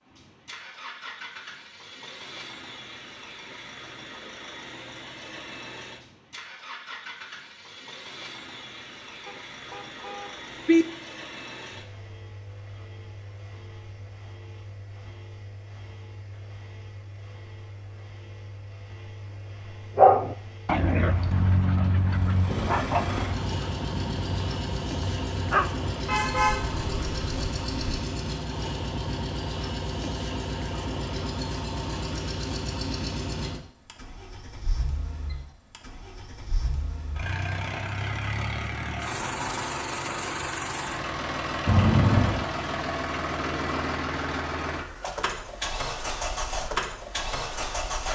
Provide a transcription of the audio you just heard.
(no speech)